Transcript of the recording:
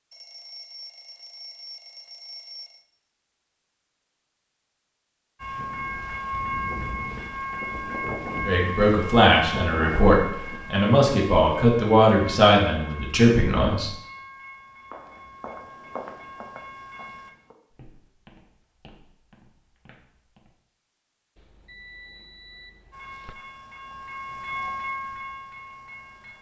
broke a flash and a report, and a musket ball cut the water beside them with a chirping noise.